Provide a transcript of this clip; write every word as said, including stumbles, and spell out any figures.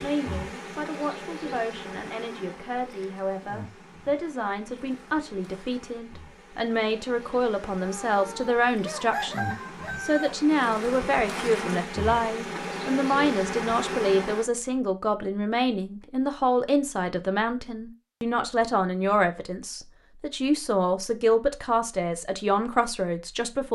Mainly by the watchful devotion and energy of Kurdi, however, their designs have been utterly defeated and made to recoil upon themselves to their own destruction, so that now there were very few of them left alive, and the miners did not believe there was a single goblin remaining in the whole inside of the mountain. Do not let on in your evidence that you saw Sir Gilbert Carstairs at yon crossroads just before